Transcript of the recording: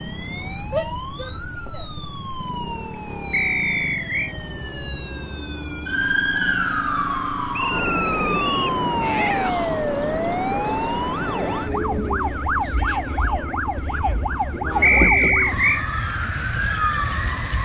(no speech)